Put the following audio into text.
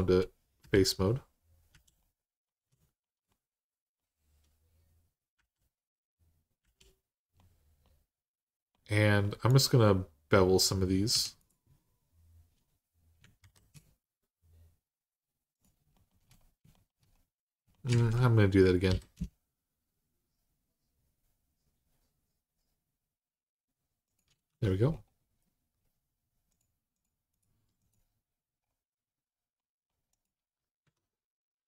to face mode. And I'm just going to bevel some of these. I'm going to do that again. There we go.